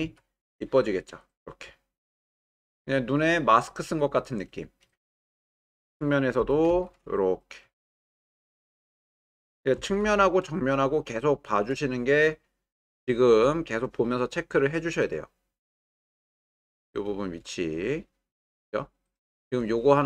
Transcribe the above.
이뻐지겠죠. 이렇게 그냥 눈에 마스크 쓴 것 같은 느낌. 측면에서도 이렇게 측면하고 정면하고 계속 봐주시는 게 지금 계속 보면서 체크를 해주셔야 돼요. 이 부분 위치. 지금 요거 하나